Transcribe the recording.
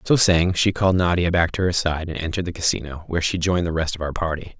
So saying, she called Nadia back to her side and entered the casino, where she joined the rest of our party.